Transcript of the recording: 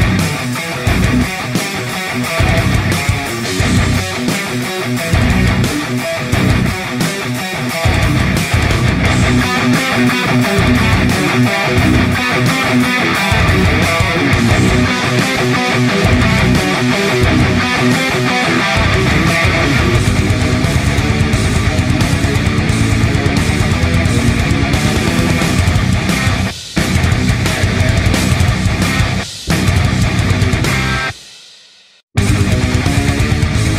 (no speech)